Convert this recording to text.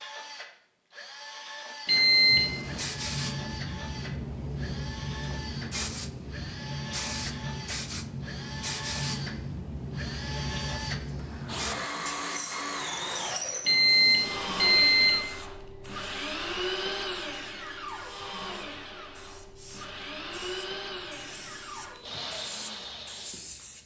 (no speech)